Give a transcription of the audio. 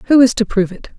Who is to prove it?